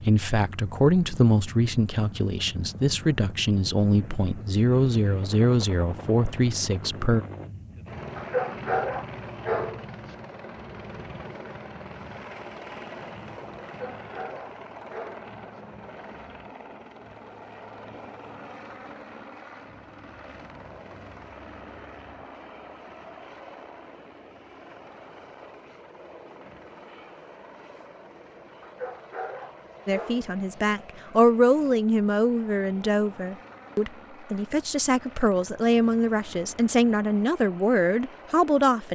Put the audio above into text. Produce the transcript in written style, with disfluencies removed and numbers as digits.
In fact, according to the most recent calculations, this reduction is only 0.0000436 per their feet on his back, or rolling him over and over. Then he fetched a sack of pearls that lay among the rushes, and saying not another word, hobbled off